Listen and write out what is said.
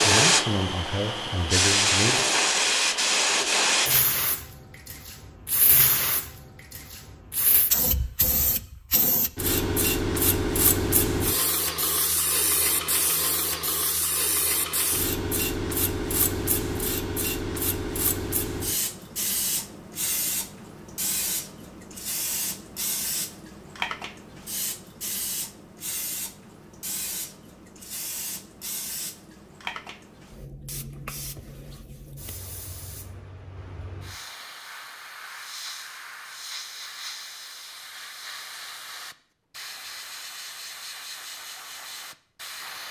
maximum of health and vigor needed.